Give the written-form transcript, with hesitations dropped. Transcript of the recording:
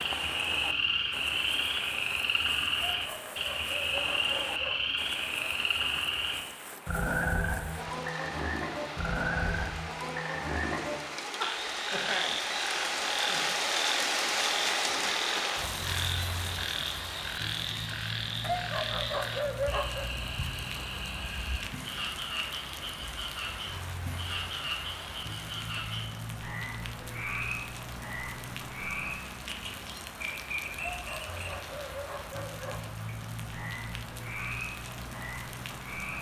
(no speech)